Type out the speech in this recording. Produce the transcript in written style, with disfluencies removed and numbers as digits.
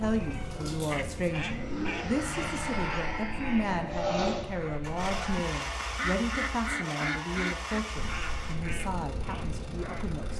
tell you, for you are a stranger. This is the city where every man had need carry a large nail, ready to fasten on the wheel of fortune, and his side happens to be uppermost.